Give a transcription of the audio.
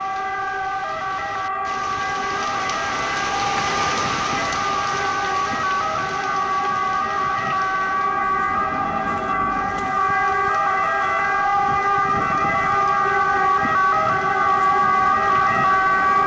(no speech)